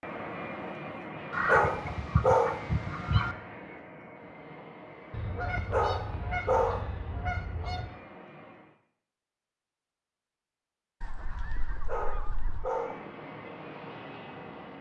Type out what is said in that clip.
(no speech)